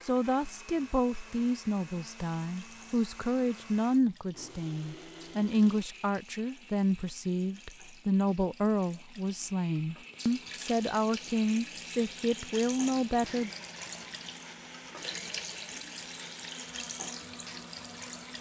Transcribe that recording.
So thus did both these nobles die, whose courage none could stain. An English archer then perceived the noble Earl was slain. Said our King, if it will no better